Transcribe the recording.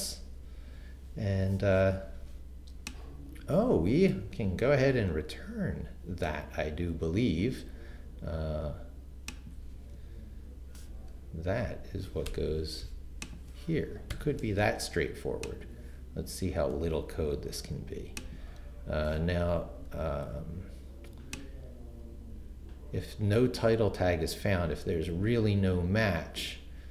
And oh, we can go ahead and return that, I do believe. That is what goes here. Could be that straightforward. Let's see how little code this can be. Now, if no title tag is found, if there's really no match,